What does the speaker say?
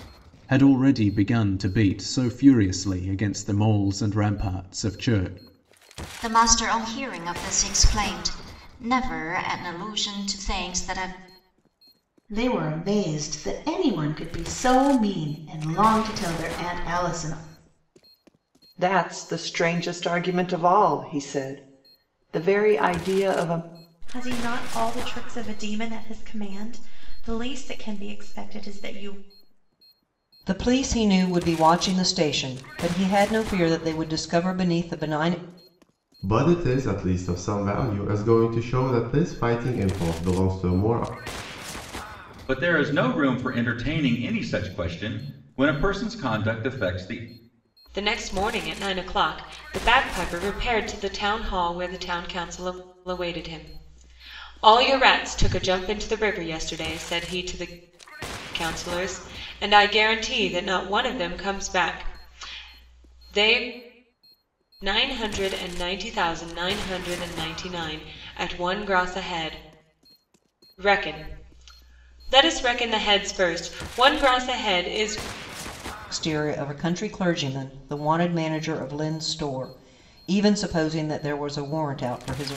had already begun to beat so furiously against the walls and ramparts of church. The master, on hearing of this, exclaimed, "Never an allusion to things that have..." They were amazed that anyone could be so mean, and longed to tell their Aunt Allison. "That's the strangest argument of all," he said. "The very idea of a..." Has he not all the tricks of a demon at his command? The least that can be expected is that you... The police, he knew, would be watching the station, but he had no fear that they would discover beneath the benign... But it is at least of some value as going to show that this fighting impulse belongs to a more... But there is no room for entertaining any such question when a person's conduct affects the... The next morning at 9 o'clock, the bagpiper repaired to the town hall where the town council awaited him. "All your rats took a jump into the river yesterday," said he to the councillors, "and I guarantee that not one of them comes back. They 990,999 at 1 gras a head. Reckon. Let us reckon the heads first. 1 gras a head is..." Exterior of a country clergyman, the wanted manager of Lynn's store, even supposing that there was a warrant out for his